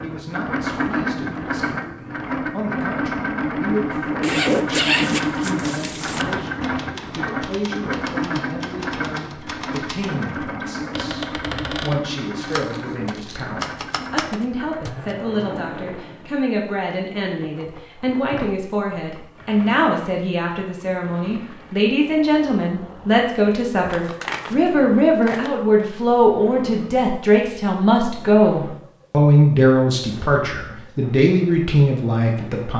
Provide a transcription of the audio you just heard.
He was not displeased at this. On the contrary, he looked forward with humanized pleasure to the pleasure of putting heavily toward the taming process, once she was fairly within his power. "I couldn't help it," said the little doctor, coming up red and animated, and wiping his forehead. "And now," said he after the ceremony, "ladies and gentlemen, let's go to supper. River, river, outward flow, or to death Drakestail must go." Following Darrell's departure, the daily routine of life at the